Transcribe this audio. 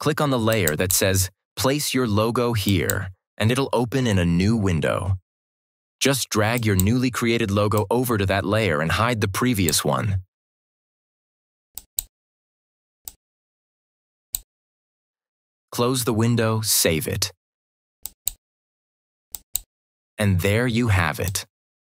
click on the layer that says Place your logo here, and it'll open in a new window. Just drag your newly created logo over to that layer and hide the previous one. Close the window, save it. And there you have it.